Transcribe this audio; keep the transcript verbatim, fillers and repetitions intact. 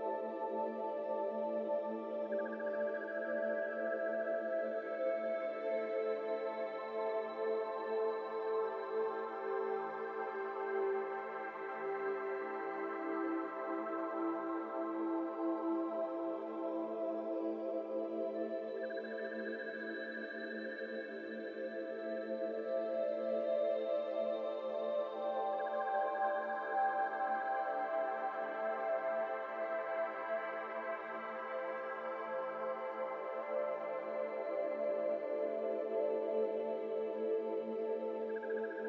(no speech)